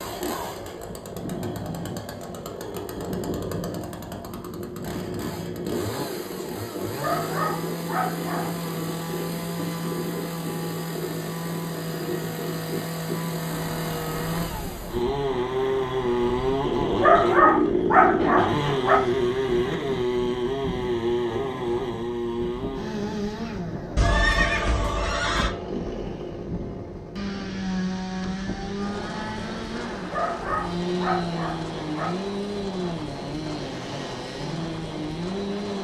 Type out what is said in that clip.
(no speech)